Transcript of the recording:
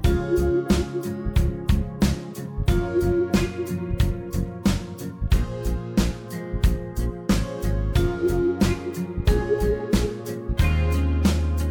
(no speech)